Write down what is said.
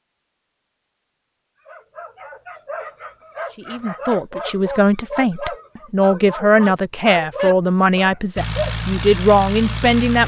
She even thought that she was going to faint. "Nor give her another care for all the money I possess. You did wrong in spending that